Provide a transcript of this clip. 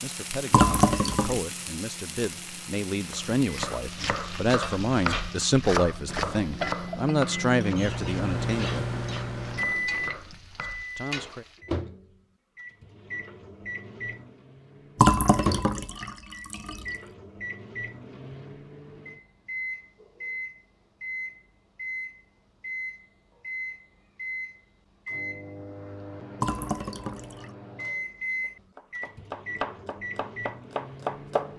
Mr. Pedagog is the poet, and Mr. Bibb may lead the strenuous life, but as for mine, the simple life is the thing. I'm not striving after the unattainable. Tom's crazy.